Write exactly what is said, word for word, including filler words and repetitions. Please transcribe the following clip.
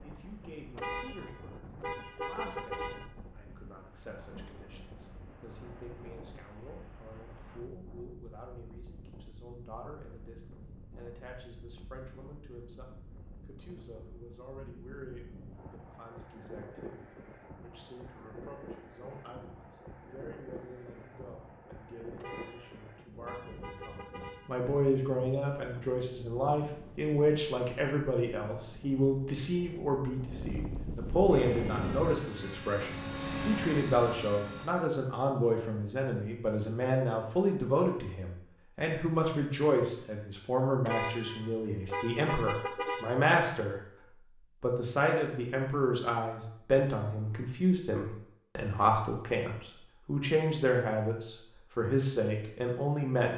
If you gave me Petersburg, Moscow, I could not accept such conditions. Does he think me a scoundrel, a fool who, without any reason, keeps his own daughter at a distance, and attaches this Frenchwoman to himself? Kutuzov, who was already weary of Bolkonsky's activity, which seemed to reproach his own idleness, very readily let him go, and gave him permission to Barclay to talk. My boy is growing up and rejoices in life, in which, like everybody else, he will deceive or be deceived. Napoleon did not notice this expression. He treated Balashov not as an envoy from his enemy, but as a man now fully devoted to him, and who must rejoice at his former master's humiliation. The Emperor, my master! But the sight of the Emperor's eyes bent on him confused him. In hostile camps, who changed their habits for his sake and only met